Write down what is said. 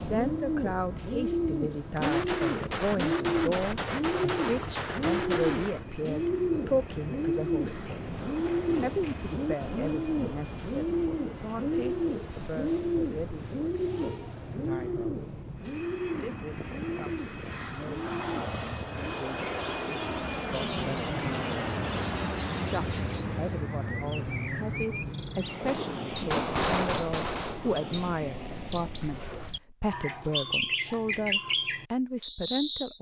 Then the crowd hastily retired from the drawing room door, at which the emperor reappeared, talking to the hostess. Having prepared everything necessary for the party, the birds were ready for the arrival. This is what comes from just everyone always has it, especially so the general who admired the apartment, patted Berg on the shoulder, and with parental